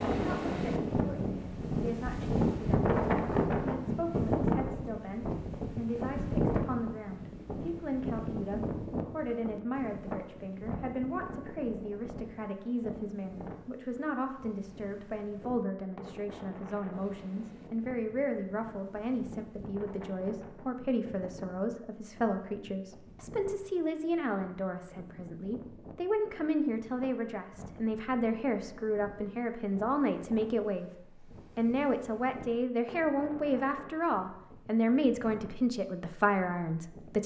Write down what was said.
He is not changed to them. He had spoken with his head still bent, and his eyes fixed upon the ground. People in Calcutta, who courted and admired the rich banker, had been wont to praise the aristocratic ease of his manner, which was not often disturbed by any vulgar demonstration of his own emotions, and very rarely ruffled by any sympathy with the joys, or pity for the sorrows, of his fellow creatures. "I've been to see Lizzie and Ellen," Dora said presently. "They wouldn't come in here till they were dressed, and they've had their hair screwed up in hairpins all night to make it wave. And now it's a wet day, their hair won't wave after all, and their maid's going to pinch it with the fire irons. The